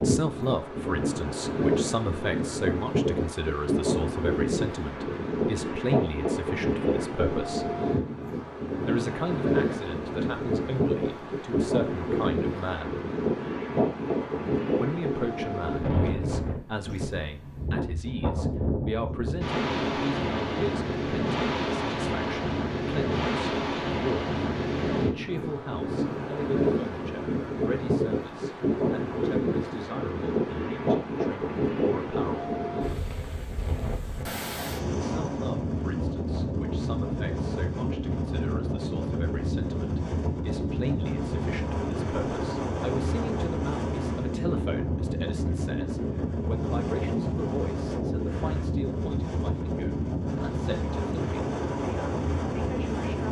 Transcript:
Self-love, for instance, which some affect so much to consider as the source of every sentiment, is plainly insufficient for this purpose. There is a kind of accident that happens only to a certain kind of man. When we approach a man who is, as we say, at his ease, we are presented with his mental satisfaction, cleanliness, warmth, a cheerful house, elegant furniture, ready service, and whatever is desirable in meat, drink, or apparel. Self-love, for instance, which some affect so much to consider as the source of every sentiment, is plainly insufficient for this purpose. I was singing to the mouthpiece of a telephone, Mr. Edison says, when the vibrations of the voice sent the fine steel point into my finger, and set me to thinking.